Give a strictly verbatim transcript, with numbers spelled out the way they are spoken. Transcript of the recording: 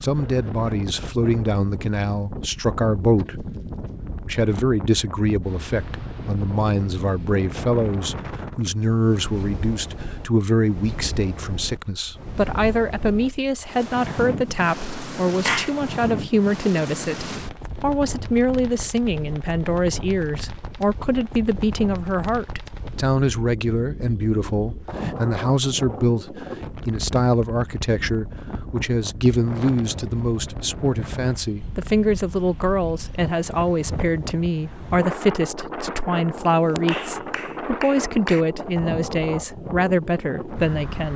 Some dead bodies floating down the canal struck our boat, which had a very disagreeable effect on the minds of our brave fellows, whose nerves were reduced to a very weak state from sickness. But either Epimetheus had not heard the tap, or was too much out of humor to notice it. Or was it merely the singing in Pandora's ears? Or could it be the beating of her heart? The town is regular and beautiful, and the houses are built in a style of architecture which has given Luz to the most sportive fancy. The fingers of little girls, it has always appeared to me, are the fittest to twine flower wreaths. But boys could do it, in those days, rather better than they can